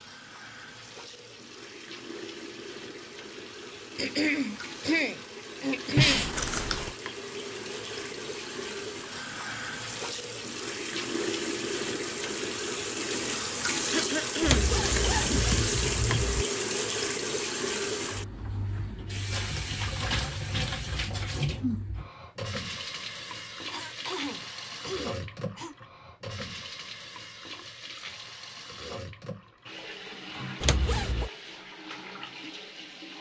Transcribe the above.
(no speech)